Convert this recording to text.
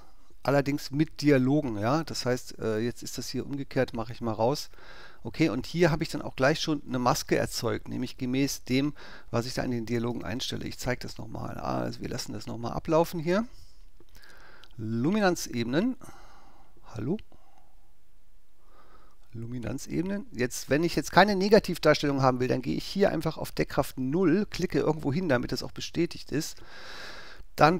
allerdings mit Dialogen, ja, das heißt, jetzt ist das hier umgekehrt, mache ich mal raus. Okay, und hier habe ich dann auch gleich schon eine Maske erzeugt, nämlich gemäß dem, was ich da in den Dialogen einstelle. Ich zeige das nochmal. Also wir lassen das nochmal ablaufen hier. Luminanzebenen. Hallo? Luminanzebenen. Jetzt, wenn ich jetzt keine Negativdarstellung haben will, dann gehe ich hier einfach auf Deckkraft 0, klicke irgendwo hin, damit das auch bestätigt ist. Dann